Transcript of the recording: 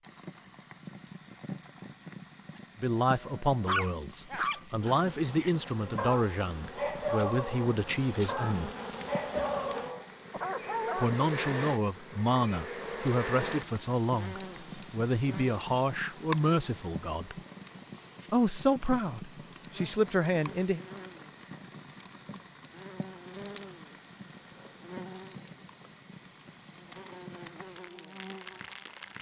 Be life upon the worlds, and life is the instrument of Dorozhand, wherewith he would achieve his end. For none shall know of Mana, who hath rested for so long, whether he be a harsh or merciful god. Oh, so proud! She slipped her hand into...